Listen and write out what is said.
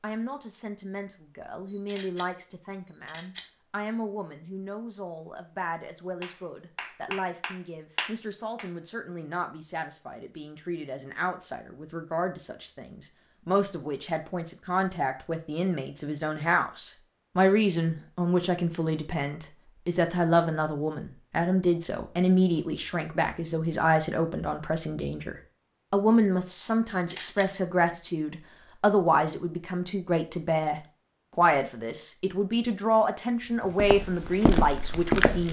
I am not a sentimental girl who merely likes to thank a man. I am a woman who knows all of bad as well as good that life can give. Mr. Salton would certainly not be satisfied at being treated as an outsider with regard to such things, most of which had points of contact with the inmates of his own house. My reason, on which I can fully depend, is that I love another woman. Adam did so, and immediately shrank back as though his eyes had opened on pressing danger. A woman must sometimes express her gratitude, otherwise it would become too great to bear. Quiet for this, it would be to draw attention away from the green lights which were seen